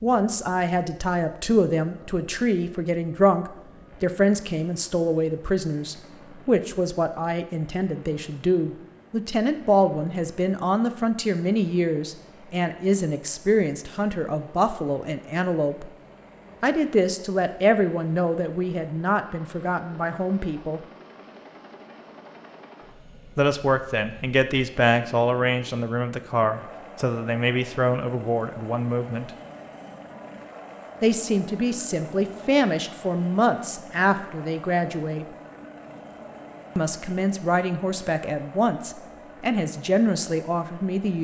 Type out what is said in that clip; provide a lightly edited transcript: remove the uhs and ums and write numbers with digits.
Once I had to tie up 2 of them to a tree for getting drunk. Their friends came and stole away the prisoners, which was what I intended they should do. Lieutenant Baldwin has been on the frontier many years and is an experienced hunter of buffalo and antelope. I did this to let everyone know that we had not been forgotten by home people. Let us work then, and get these bags all arranged on the rim of the car, so that they may be thrown overboard at one movement. They seem to be simply famished for months after they graduate. I must commence riding horseback at once, and has generously offered me the